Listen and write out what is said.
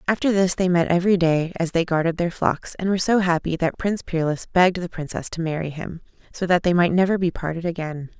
After this, they met every day as they guarded their flocks and were so happy that Prince Peerless begged the princess to marry him, so that they might never be parted again.